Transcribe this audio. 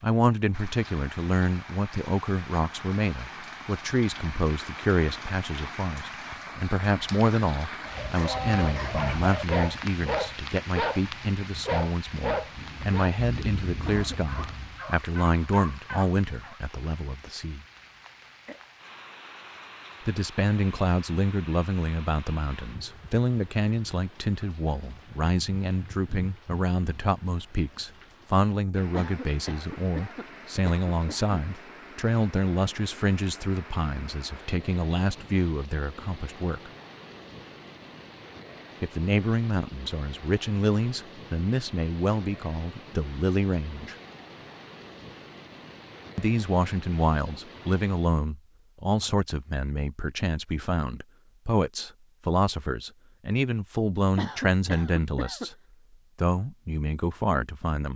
I wanted in particular to learn what the ochre rocks were made of, what trees composed the curious patches of forest, and perhaps more than all, I was animated by a mountaineer's eagerness to get my feet into the snow once more, and my head into the clear sky, after lying dormant all winter at the level of the sea. The disbanding clouds lingered lovingly about the mountains, filling the canyons like tinted wool, rising and drooping around the topmost peaks, fondling their rugged bases, or, sailing alongside, trailed their lustrous fringes through the pines as if taking a last view of their accomplished work. If the neighboring mountains are as rich in lilies, then this may well be called the Lily Range. These Washington wilds, living alone, all sorts of men may perchance be found, poets, philosophers, and even full-blown transcendentalists, though you may go far to find them.